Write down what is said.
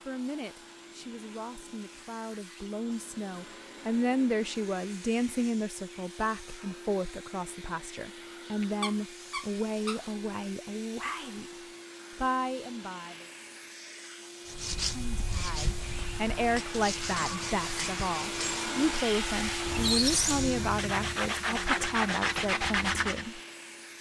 For a minute, she was lost in the cloud of blown snow, and then there she was, dancing in the circle back and forth across the pasture. And then away, away, away. By and by. And Eric liked that best of all. You play with him, and when you tell me about it afterwards, I'll pretend I'll start playing too.